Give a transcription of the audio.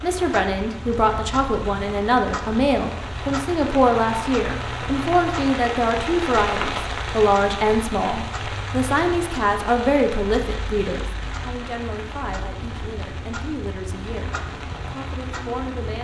Mr. Brennan, who brought the chocolate one, and another, a male, from Singapore last year, informed me that there are 2 varieties, the large and small. The Siamese cats are very prolific breeders, having generally 5 at each litter and 3 litters a year. Confidence born of the man